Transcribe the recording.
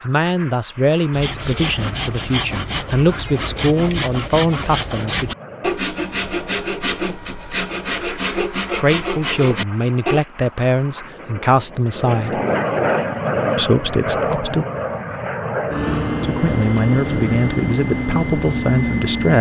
A man thus rarely makes provisions for the future, and looks with scorn on foreign customs which grateful children may neglect their parents and cast them aside. Soap sticks up still. Consequently, my nerves began to exhibit palpable signs of distress.